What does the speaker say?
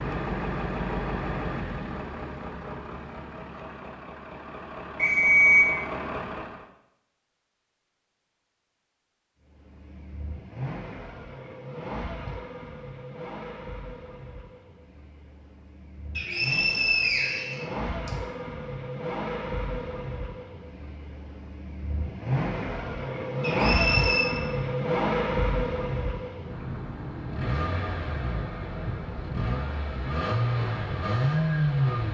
(no speech)